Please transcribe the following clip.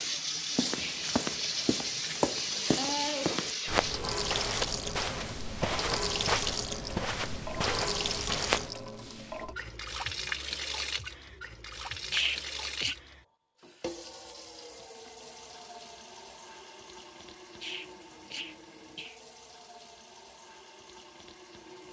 (no speech)